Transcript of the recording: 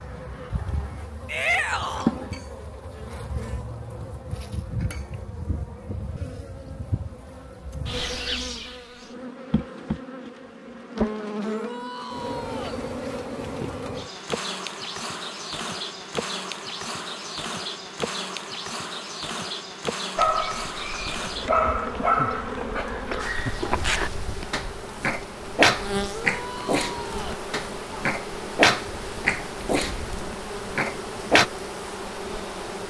(no speech)